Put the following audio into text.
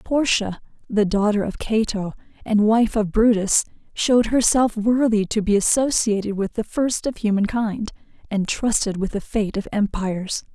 Portia, the daughter of Cato and wife of Brutus, showed herself worthy to be associated with the first of humankind and trusted with the fate of empires.